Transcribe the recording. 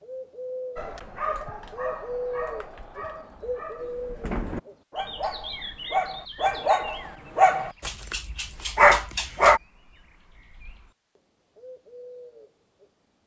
(no speech)